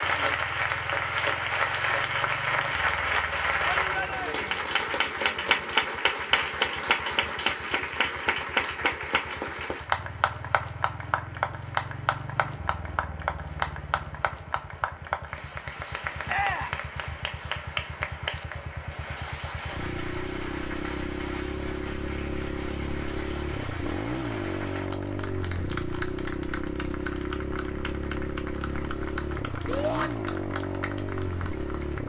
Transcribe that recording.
(no speech)